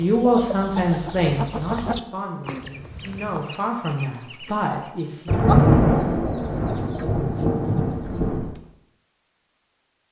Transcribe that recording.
You will sometimes think, not have fun with me. No, far from that. But if you...